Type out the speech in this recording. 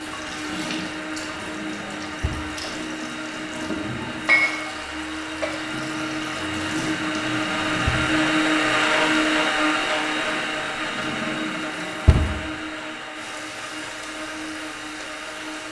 (no speech)